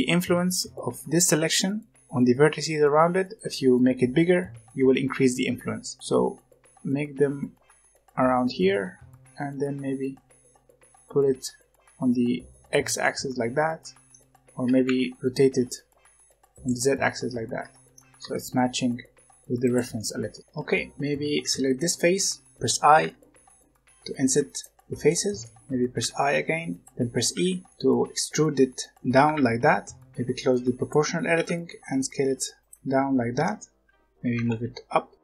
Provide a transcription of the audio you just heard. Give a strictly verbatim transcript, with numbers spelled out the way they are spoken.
The influence of this selection on the vertices around it, if you make it bigger, you will increase the influence. So make them around here and then maybe put it on the x-axis like that, or maybe rotate it on the z-axis like that, so it's matching with the reference a little. Okay, maybe select this face, press I to insert the faces, maybe press I again, then press E to extrude it down like that, maybe close the proportional editing and scale it down like that, maybe move it up